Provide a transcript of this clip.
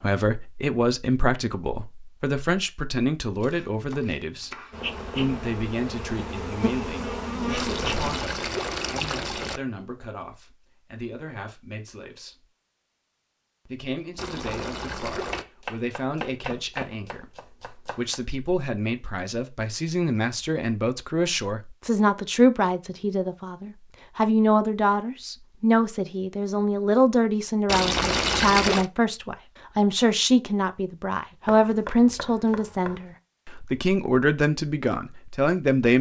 However, it was impracticable, for the French pretending to lord it over the natives, whom they began to treat inhumanely. One half of their number cut off, and the other half made slaves. They came into the Bay of Buccleuch, where they found a ketch at anchor, which the people had made prize of by seizing the master and boat's crew ashore. "This is not the true bride," said he to the father. "Have you no other daughters?" "No," said he, "there is only a little dirty Cinderella here, the child of my first wife. I am sure she cannot be the bride." However, the prince told him to send her. The king ordered them to be gone, telling them they